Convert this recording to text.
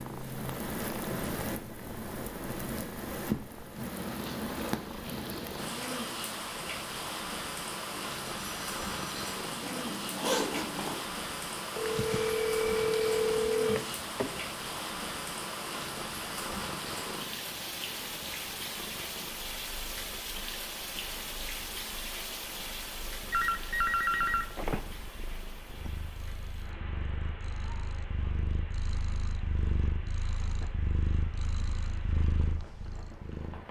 (no speech)